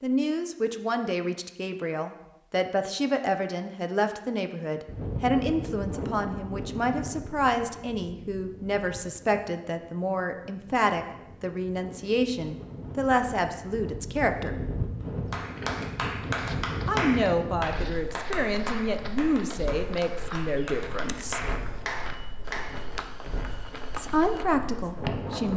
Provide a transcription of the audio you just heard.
The news which one day reached Gabriel, that Bathsheba Everden had left the neighbourhood, had an influence upon him which might have surprised any who never suspected that the more emphatic the renunciation, the less absolute its character. I know by bitter experience, and yet you say it makes no difference. I'm practical, she